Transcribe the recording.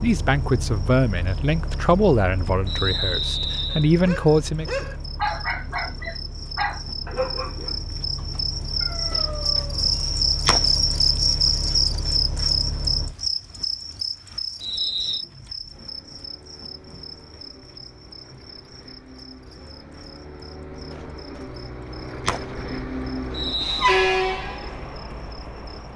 These banquets of vermin at length trouble their involuntary host, and even cause him